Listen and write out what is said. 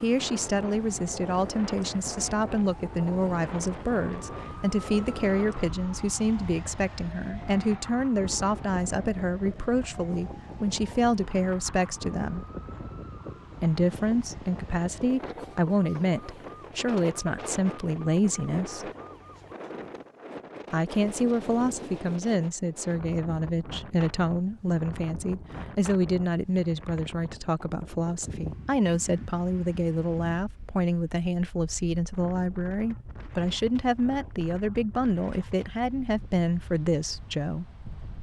Here she steadily resisted all temptations to stop and look at the new arrivals of birds, and to feed the carrier pigeons who seemed to be expecting her, and who turned their soft eyes up at her reproachfully when she failed to pay her respects to them. Indifference, incapacity? I won't admit. Surely it's not simply laziness. I can't see where philosophy comes in, said Sergei Ivanovich, in a tone, Levin fancied, as though he did not admit his brother's right to talk about philosophy. I know, said Polly with a gay little laugh, pointing with a handful of seed into the library, but I shouldn't have met the other big bundle if it hadn't have been for this, Joe.